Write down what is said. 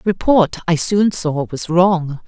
report I soon saw was wrong.